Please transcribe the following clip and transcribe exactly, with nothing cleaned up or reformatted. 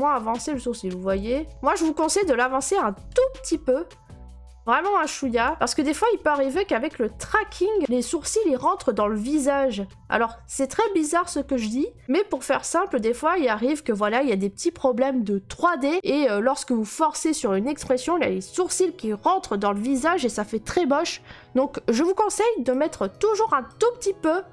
avancer le sourcil, vous voyez. Moi, je vous conseille de l'avancer un tout petit peu. Vraiment un chouïa. Parce que des fois, il peut arriver qu'avec le tracking, les sourcils, ils rentrent dans le visage. Alors, c'est très bizarre ce que je dis. Mais pour faire simple, des fois, il arrive que voilà, il y a des petits problèmes de trois D. Et euh, lorsque vous forcez sur une expression, il y a les sourcils qui rentrent dans le visage et ça fait très moche. Donc, je vous conseille de mettre toujours un tout petit peu